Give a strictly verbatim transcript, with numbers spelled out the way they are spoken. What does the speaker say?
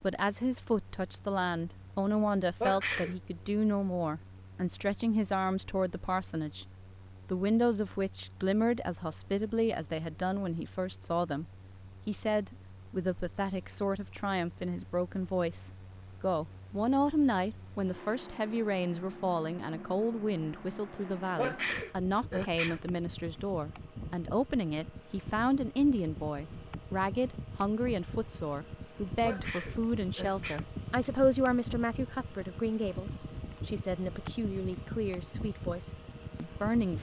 But as his foot touched the land, Onawandah felt that he could do no more, and stretching his arms toward the parsonage, the windows of which glimmered as hospitably as they had done when he first saw them, he said, with a pathetic sort of triumph in his broken voice, "Go." One autumn night, when the first heavy rains were falling and a cold wind whistled through the valley, a knock came at the minister's door, and opening it, he found an Indian boy, ragged, hungry and footsore, who begged for food and shelter. "I suppose you are Mister Matthew Cuthbert of Green Gables?" she said in a peculiarly clear, sweet voice. Burning